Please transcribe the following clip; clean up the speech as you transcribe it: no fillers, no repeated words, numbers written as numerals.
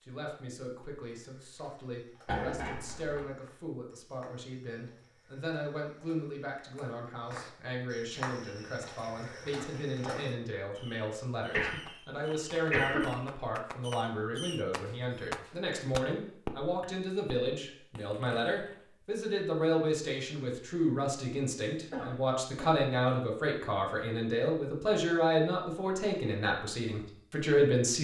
She left me so quickly, so softly, rested staring like a fool at the spot where she'd been. And then I went gloomily back to Glenarm House, angry, ashamed, and crestfallen. Fate had been in Annandale to mail some letters, and I was staring out upon the park from the library windows when he entered. The next morning, I walked into the village, mailed my letter, visited the railway station with true rustic instinct, and watched the cutting out of a freight car for Annandale with a pleasure I had not before taken in that proceeding. Furniture had been